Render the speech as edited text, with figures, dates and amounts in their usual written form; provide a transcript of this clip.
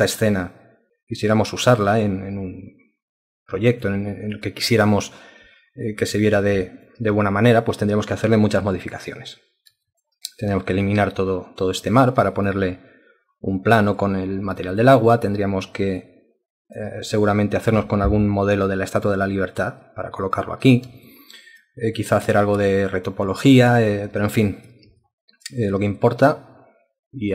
escena quisiéramos usarla en un proyecto en el que quisiéramos que se viera de buena manera, pues tendríamos que hacerle muchas modificaciones. Tendríamos que eliminar todo este mar para ponerle un plano con el material del agua. Tendríamos que seguramente hacernos con algún modelo de la Estatua de la Libertad para colocarlo aquí. Quizá hacer algo de retopología, pero en fin, lo que importa